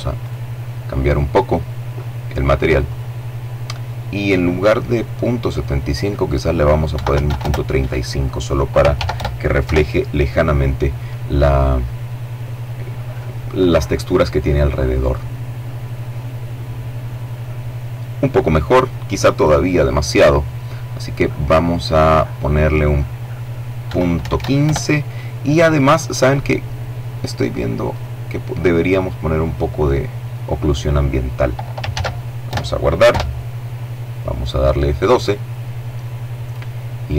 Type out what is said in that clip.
a cambiar un poco el material y en lugar de .75 quizás le vamos a poner un .35 solo para que refleje lejanamente las texturas que tiene alrededor. Un poco mejor, quizá todavía demasiado, así que vamos a ponerle un .15 y además saben que estoy viendo que deberíamos poner un poco de oclusión ambiental. Vamos a guardar, vamos a darle F12